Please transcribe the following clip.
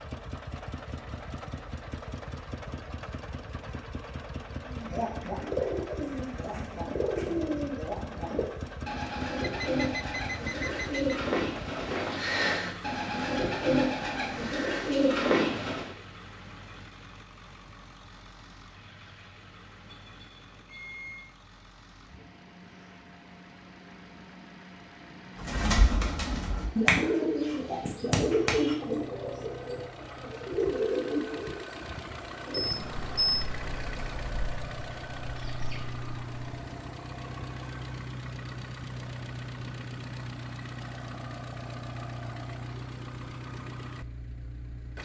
(no speech)